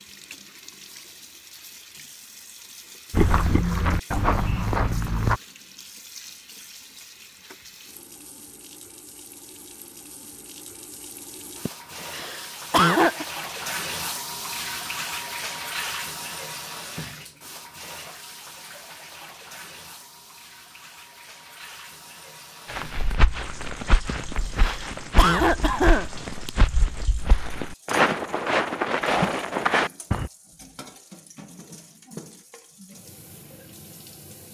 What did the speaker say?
(no speech)